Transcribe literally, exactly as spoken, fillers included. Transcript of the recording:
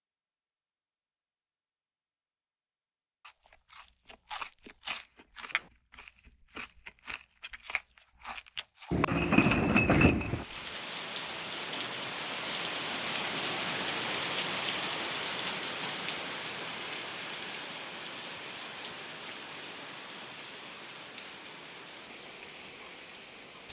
(no speech)